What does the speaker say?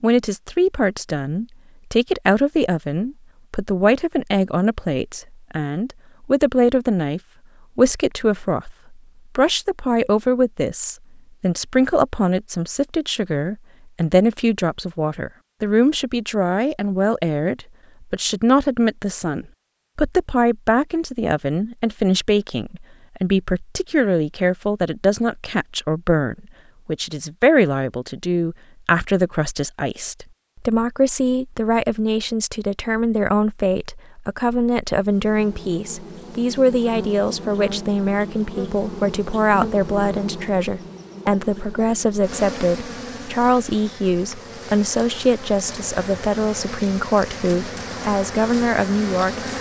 When it is 3 parts done, take it out of the oven, put the white of an egg on a plate, and, with the blade of the knife, whisk it to a froth. Brush the pie over with this, then sprinkle upon it some sifted sugar, and then a few drops of water. The room should be dry and well aired, but should not admit the sun. Put the pie back into the oven and finish baking, and be particularly careful that it does not catch or burn, which it is very liable to do after the crust is iced. Democracy, the right of nations to determine their own fate, a covenant of enduring peace, these were the ideals for which the American people were to pour out their blood and treasure, and the progressives accepted. Charles E. Hughes, an Associate Justice of the Federal Supreme Court who, as Governor of New York,